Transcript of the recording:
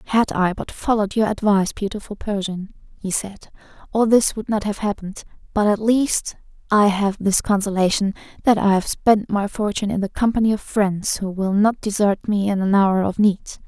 "Had I but followed your advice, beautiful Persian," he said, "all this would not have happened, but at least I have this consolation, that I have spent my fortune in the company of friends who will not desert me in an hour of need.